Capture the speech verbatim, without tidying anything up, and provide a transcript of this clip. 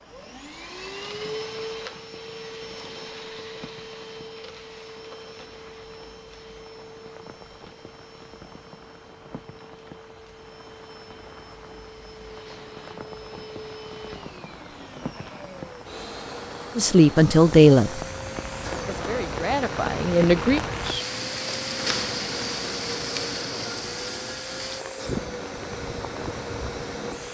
Sleep until daylight. It's very gratifying and agree.